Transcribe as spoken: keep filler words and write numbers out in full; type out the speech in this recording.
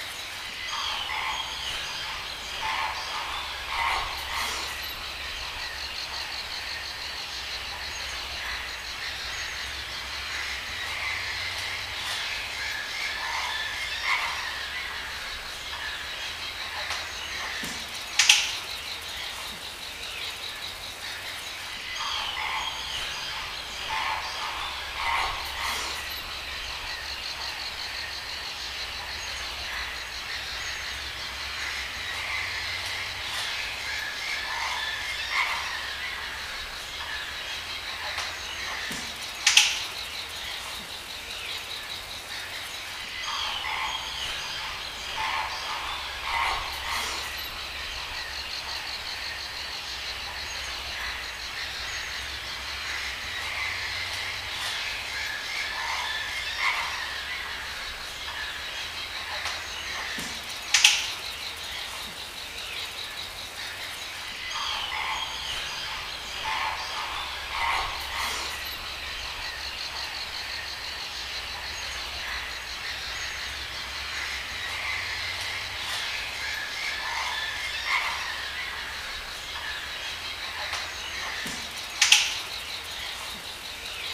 (no speech)